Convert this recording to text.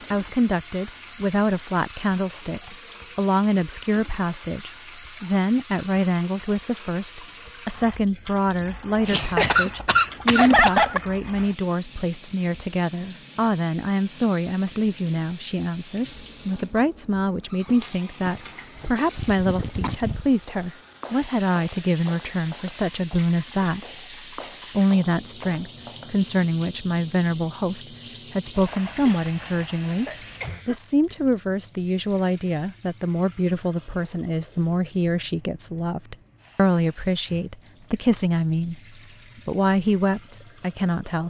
I was conducted, without a flat candlestick, along an obscure passage. Then, at right angles with the first, a second, broader, lighter passage, leading past a great many doors placed near together. "Ah, then, I am sorry I must leave you now," she answered, with a bright smile which made me think that perhaps my little speech had pleased her. What had I to give in return for such a boon as that? Only that strength, concerning which my venerable host had spoken somewhat encouragingly. This seemed to reverse the usual idea that the more beautiful the person is, the more he or she gets loved. Thoroughly appreciate the kissing, I mean. But why he wept, I cannot tell.